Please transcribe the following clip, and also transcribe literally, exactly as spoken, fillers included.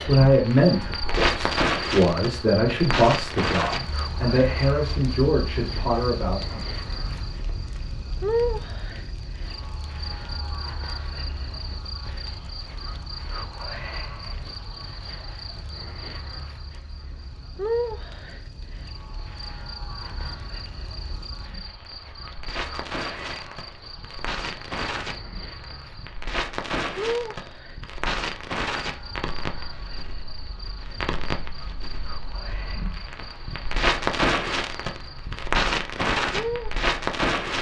What I meant was that I should bust the job, and that Harris and George should potter about. Mm. Mm.